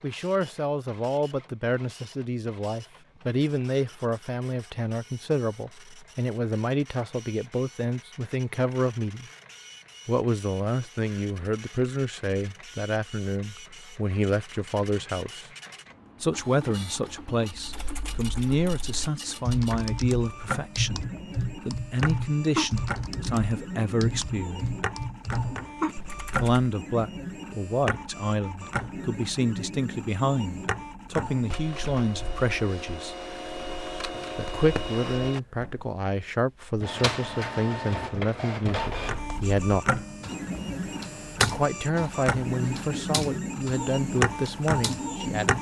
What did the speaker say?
We show ourselves of all but the bare necessities of life, but even they for a family of 10 are considerable, and it was a mighty tussle to get both ends within cover of meeting. What was the last thing you heard the prisoner say that afternoon when he left your father's house? Such weather in such a place comes nearer to satisfying my ideal of perfection than any condition that I have ever experienced. The land of black or white island could be seen distinctly behind, topping the huge lines of pressure ridges. A quick, glittering, practical eye, sharp for the surface of things and for nothing beneath it. He had not. It quite terrified him when he first saw what you had done to it this morning, she added.